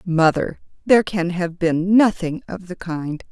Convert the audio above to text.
Mother, there can have been nothing of the kind.